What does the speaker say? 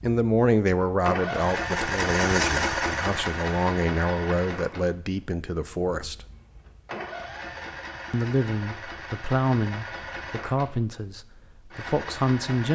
In the morning they were routed out with little energy, marching along a narrow road that led deep into the forest. The living, the ploughmen, the carpenters, the fox-hunting